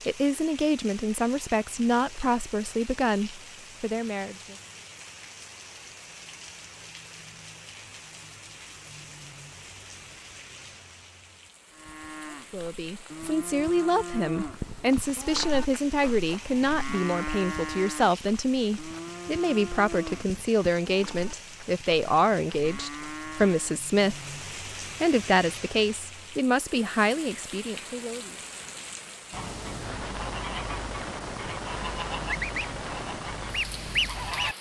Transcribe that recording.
It is an engagement in some respects not prosperously begun, for their marriage. Willoughby, sincerely love him, and suspicion of his integrity cannot be more painful to yourself than to me. It may be proper to conceal their engagement, if they are engaged, from Mrs. Smith, and if that is the case, it must be highly expedient for Willoughby.